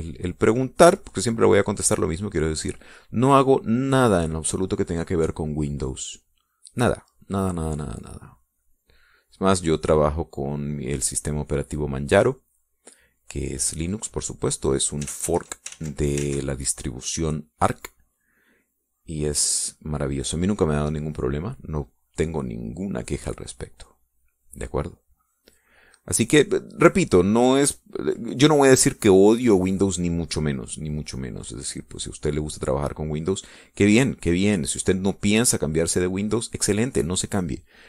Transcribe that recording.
el preguntar, porque siempre voy a contestar lo mismo, quiero decir, no hago nada en absoluto que tenga que ver con Windows. Nada. Es más, yo trabajo con el sistema operativo Manjaro, que es Linux, por supuesto, es un fork de la distribución Arch y es maravilloso. A mí nunca me ha dado ningún problema, no tengo ninguna queja al respecto. ¿De acuerdo? Así que, repito, yo no voy a decir que odio Windows ni mucho menos. Es decir, pues si a usted le gusta trabajar con Windows, qué bien. Si usted no piensa cambiarse de Windows, excelente, no se cambie.